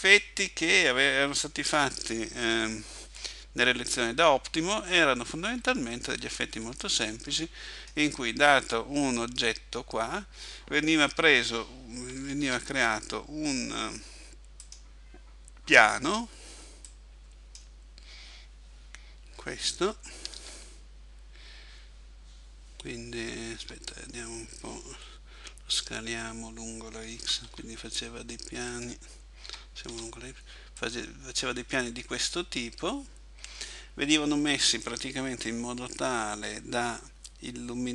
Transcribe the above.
effetti che erano stati fatti nelle lezioni da Optimo erano fondamentalmente degli effetti molto semplici, in cui, dato un oggetto qua, veniva creato un piano, questo, quindi aspetta, vediamo un po', lo scaliamo lungo la x, quindi faceva dei piani, faceva dei piani di questo tipo, venivano messi praticamente in modo tale da illuminare